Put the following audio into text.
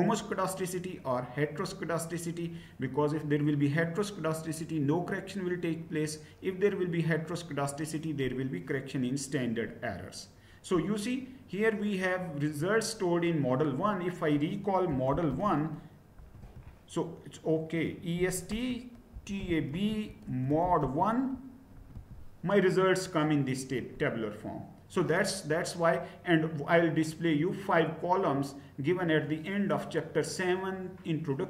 homoscedasticity or heteroscedasticity, because if there will be heteroscedasticity, no correction will take place. If there will be heteroscedasticity, there will be correction in standard errors. So you see here we have results stored in model 1. If I recall model 1, so it's okay, EST TAB mod 1, my results come in this tabular form. So that's why, and I'll display you 5 columns given at the end of chapter 7 introduction.